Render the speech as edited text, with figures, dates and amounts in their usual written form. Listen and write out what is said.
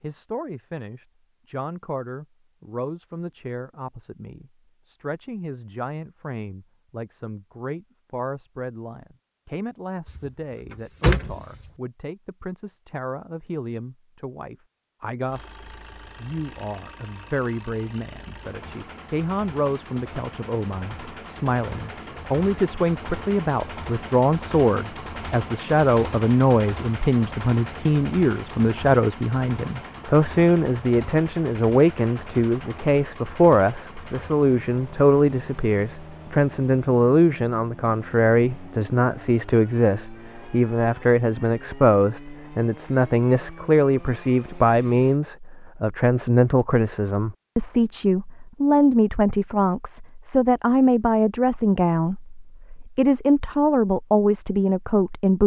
His story finished, John Carter rose from the chair opposite me, stretching his giant frame like some great forest-bred lion. Came at last the day that O-Tar would take the Princess Tara of Helium to wife. I gasped. "You are a very brave man," said a chief. Gahan rose from the couch of Oman, smiling, only to swing quickly about with drawn sword as the shadow of a noise impinged upon his keen ears from the shadows behind him. So soon as the attention is awakened to the case before us, this illusion totally disappears. Transcendental illusion, on the contrary, does not cease to exist, even after it has been exposed, and its nothingness clearly perceived by means of transcendental criticism. Beseech you, lend me 20 francs, so that I may buy a dressing gown. It is intolerable always to be in a coat and boots.